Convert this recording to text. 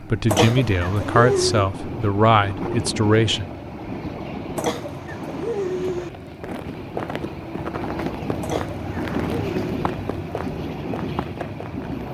but to Jimmie Dale, the car itself, the ride, its duration.